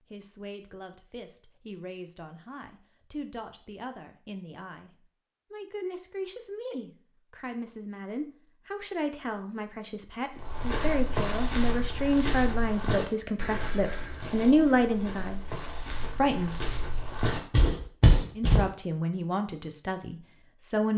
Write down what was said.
His suede gloved fist he raised on high To dot the other in the eye. "My goodness gracious me!" cried Mrs. Madden. "How should I tell? My precious pet was very pale, and there were strange hard lines about his compressed lips, and a new light in his eyes." Frightened interrupt him when he wanted to study, so when